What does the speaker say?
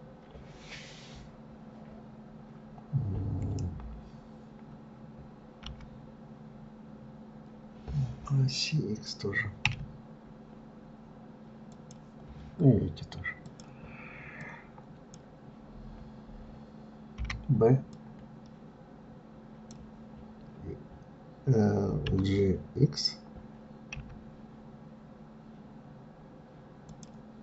Оси X тоже. И эти тоже. B. GX.